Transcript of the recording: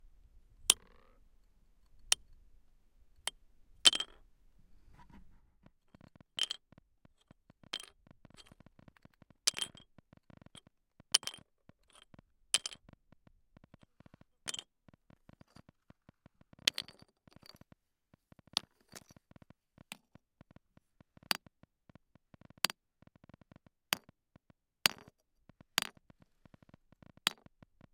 (no speech)